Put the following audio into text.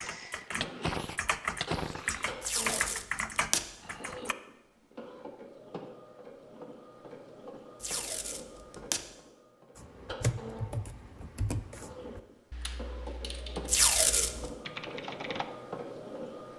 (no speech)